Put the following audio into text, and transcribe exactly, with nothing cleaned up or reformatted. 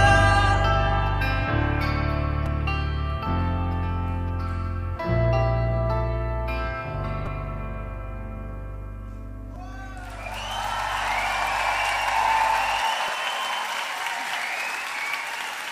(no speech)